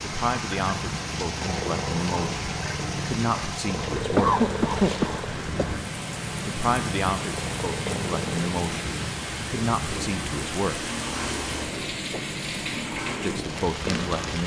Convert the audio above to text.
deprived of the objects of both intellect and emotion, could not proceed to its work. Deprived of the objects of both intellect and emotion, could not proceed to its work. Objects of both intellect and